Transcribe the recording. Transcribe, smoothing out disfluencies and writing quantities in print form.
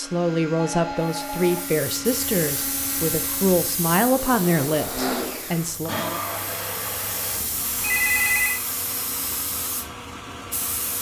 Slowly rose up those three fair sisters, with a cruel smile upon their lips, and slowly